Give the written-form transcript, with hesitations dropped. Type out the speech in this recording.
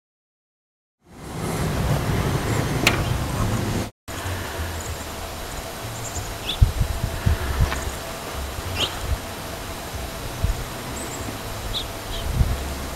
(no speech)